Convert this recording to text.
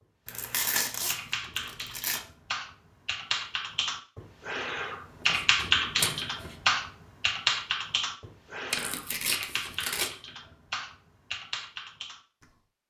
(no speech)